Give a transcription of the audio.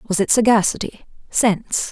Was it sagacity? Sense?